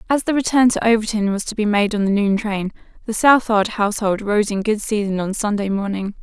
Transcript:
As the return to Overton was to be made on the noon train, the Southard household rose in good season on Sunday morning.